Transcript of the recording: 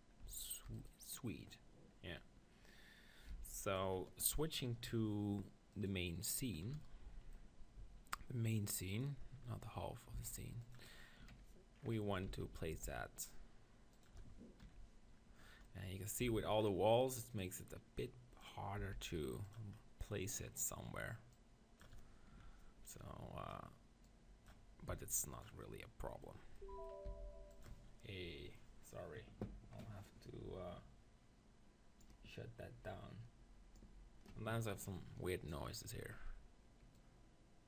suite. Yeah. So switching to the main scene. The main scene, not the half of the scene. We want to place that. And you can see with all the walls, it makes it a bit harder to place it somewhere. So, but it's not really a problem. Hey, sorry, I'll have to shut that down. Sometimes I have some weird noises here.